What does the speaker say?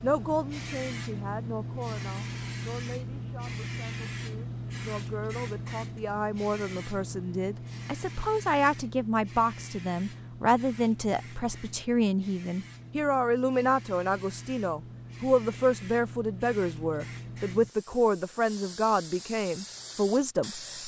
No golden chain she had, nor coronal, nor lady shod with sandals green, nor girdle that caught the eye more than the person did. I suppose I ought to give my box to them, rather than to Presbyterian heathen. Here are Illuminato and Agostino, who of the first barefooted beggars were, that with the cord the friends of God became, for wisdom.